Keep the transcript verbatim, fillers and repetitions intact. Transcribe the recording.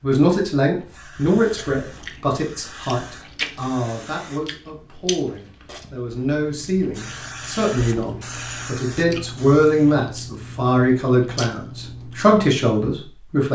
was not its length, nor its breadth, but its height. Ah, that was appalling. There was no ceiling, certainly not, but a dense whirling mass of fiery coloured clouds. Shrugged his shoulders, reflected.